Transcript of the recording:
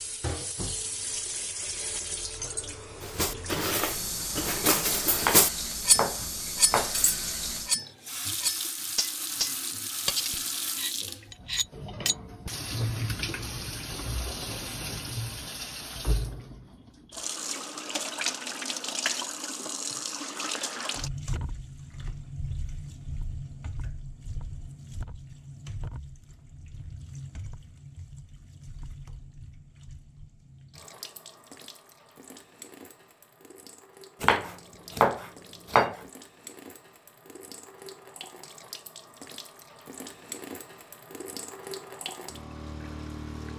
(no speech)